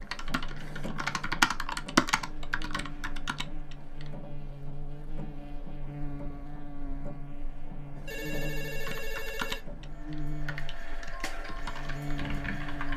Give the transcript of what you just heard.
(no speech)